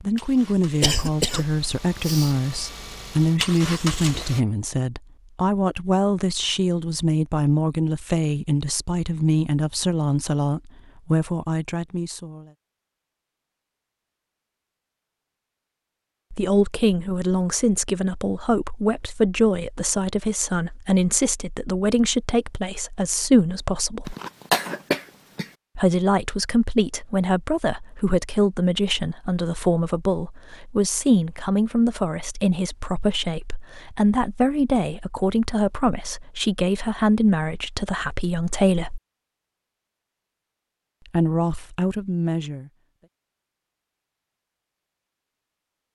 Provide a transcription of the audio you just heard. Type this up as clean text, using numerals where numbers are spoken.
Then Queen Guinevere called to her Sir Ector de Maris, and there she made her complaint to him, and said, I wot well this shield was made by Morgan le Fay in despite of me and of Sir Launcelot, wherefore I dread me sore. The old king, who had long since given up all hope, wept for joy at the sight of his son, and insisted that the wedding should take place as soon as possible. Her delight was complete when her brother, who had killed the magician under the form of a bull, was seen coming from the forest in his proper shape, and that very day, according to her promise, she gave her hand in marriage to the happy young tailor. And wroth out of measure,